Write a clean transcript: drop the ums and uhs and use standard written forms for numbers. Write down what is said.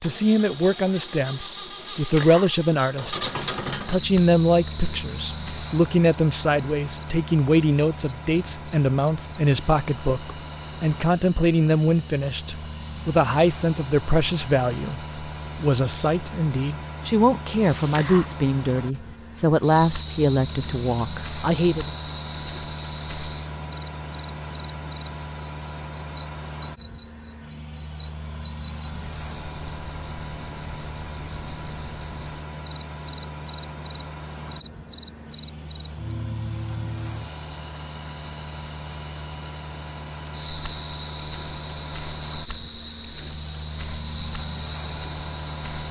to see him at work on the stamps with the relish of an artist, touching them like pictures, looking at them sideways, taking weighty notes of dates and amounts in his pocketbook, and contemplating them when finished, with a high sense of their precious value, was a sight indeed. She won't care for my boots being dirty, so at last he elected to walk. I hated it.